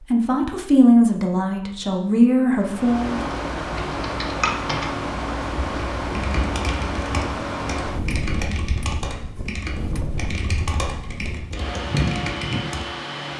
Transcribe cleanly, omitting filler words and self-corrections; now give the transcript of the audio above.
and vital feelings of delight shall rear her full.